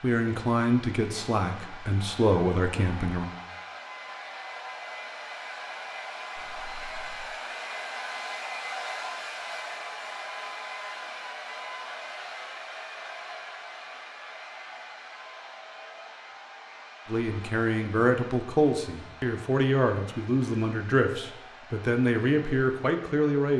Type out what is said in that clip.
We are inclined to get slack and slow with our camping. And carrying veritable coal seam. Here 40 yards, we lose them under drifts, but then they reappear quite clearly right